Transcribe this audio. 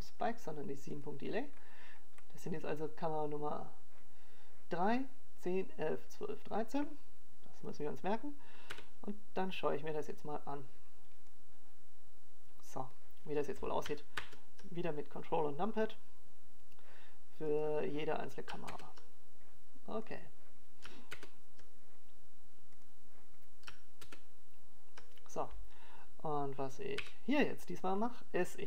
Spike, sondern die 7-Punkt-Delay. Das sind jetzt also Kamera Nummer 3, 10, 11, 12, 13. Das müssen wir uns merken. Und dann schaue ich mir das jetzt mal an. So, wie das jetzt wohl aussieht. Wieder mit Control und Numpad für jede einzelne Kamera. Okay. So, und was ich hier jetzt diesmal mache, ist,